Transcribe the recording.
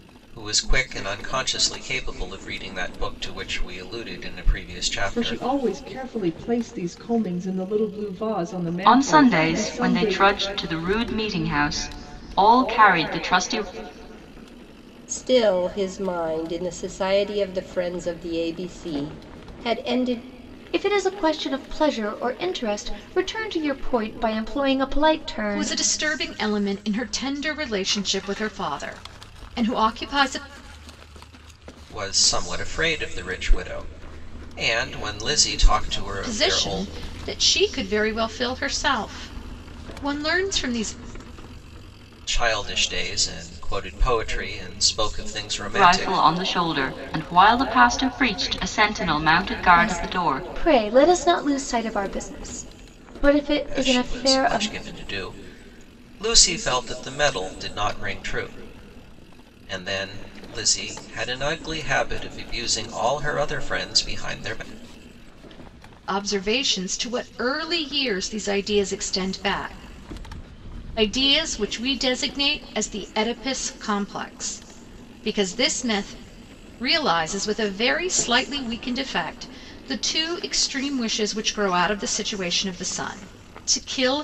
who was quick and unconsciously capable of reading that book to which we alluded in a previous chapter. For she always carefully placed these combings in the little blue vase on the mantel. On Sundays, when they trudged to the rude meeting house, all carried the trusty... Still, his mind, in the Society of the Friends of the ABC, had ended... If it is a question of pleasure or interest, return to your point by employing a polite term. Who was a disturbing element in her tender relationship with her father, and who occupies a... was somewhat afraid of the rich widow, and when Lizzie talked to her of their old... that she could very well fill herself. One learns from these childish days, and quoted poetry and spoke of things romantic. Rifle on the shoulder, and while the pastor preached, a sentinel mounted guard at the door. Pray, let us not lose sight of our business. What if it is an affair of... much given to do. Lucy felt that the medal did not ring true. And then Lizzie had an ugly habit of abusing all her other friends behind their back. Observations to what early years these ideas extend back. Ideas which we designate as the Oedipus complex, because this myth realizes with a very slightly weakened effect the two extreme wishes which grow out of the situation of the son, to kill